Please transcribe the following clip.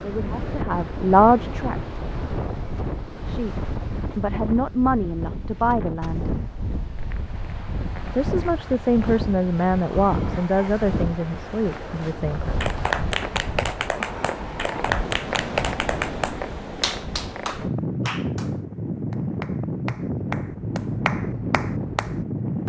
They would have to have large tracts of sheep, but had not money enough to buy the land. This is much the same person as a man that walks and does other things in his sleep is the same person.